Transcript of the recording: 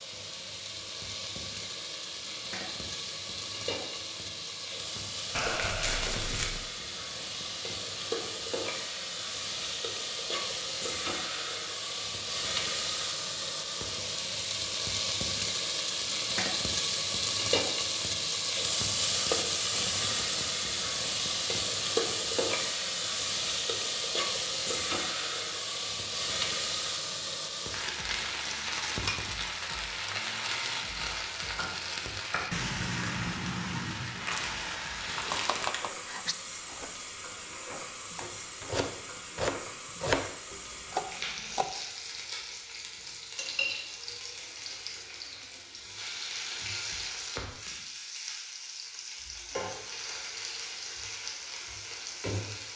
(no speech)